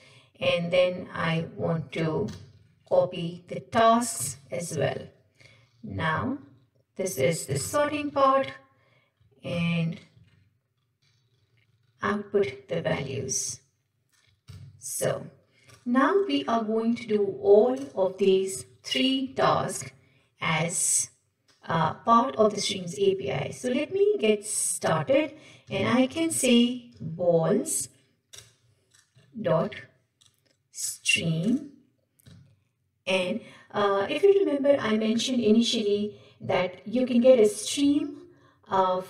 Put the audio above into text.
and then I want to copy the tasks as well. Now this is the sorting part, and output the values. So now we are going to do all of these 3 tasks as part of the Streams API. So let me get started, and I can say balls dot stream. And if you remember, I mentioned initially that you can get a stream